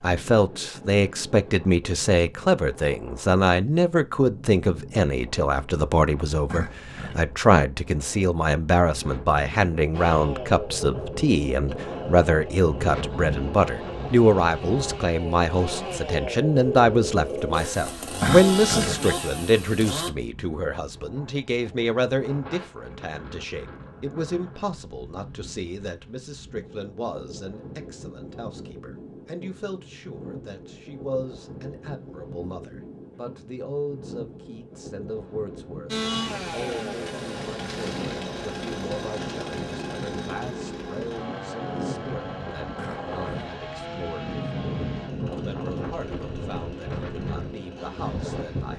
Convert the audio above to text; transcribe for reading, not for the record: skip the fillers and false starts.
I felt they expected me to say clever things, and I never could think of any till after the party was over. I tried to conceal my embarrassment by handing round cups of tea and rather ill-cut bread and butter. New arrivals claimed my host's attention, and I was left to myself. When Mrs. Strickland introduced me to her husband, he gave me a rather indifferent hand to shake. It was impossible not to see that Mrs. Strickland was an excellent housekeeper, and you felt sure that she was an admirable mother. But the odes of Keats and of Wordsworth, vast realms of the spirit that none had explored before, that were part of them found that he could not leave the house that I